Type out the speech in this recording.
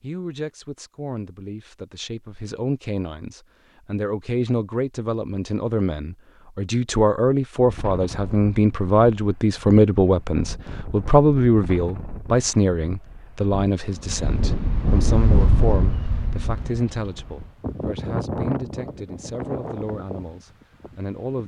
He who rejects with scorn the belief that the shape of his own canines, and their occasional great development in other men, are due to our early forefathers having been provided with these formidable weapons, will probably reveal, by sneering, the line of his descent. From some lower form, the fact is intelligible, for it has been detected in several of the lower animals, and in all of